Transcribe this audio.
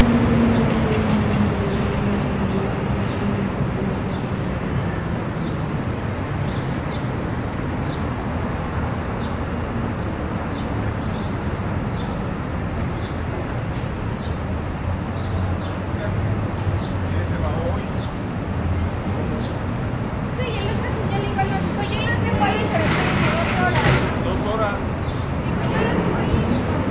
(no speech)